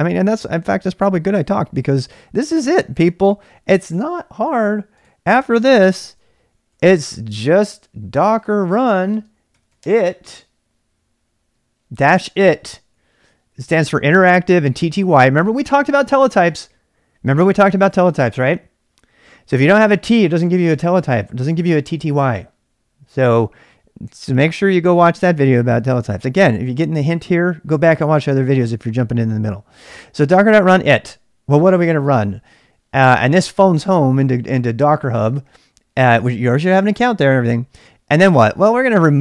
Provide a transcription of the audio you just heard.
I mean, and that's, in fact, it's probably good I talked, because this is it, people. It's not hard. After this, it's just Docker run it -it. It stands for interactive and TTY. Remember we talked about teletypes. Right? So if you don't have a T, it doesn't give you a teletype. It doesn't give you a TTY. So make sure you go watch that video about teletypes. Again, if you're getting the hint here, go back and watch other videos if you're jumping in the middle. So docker.run it. Well, what are we going to run? And this phones home into Docker Hub. You already should have an account there and everything. And then what? Well, we're going to remove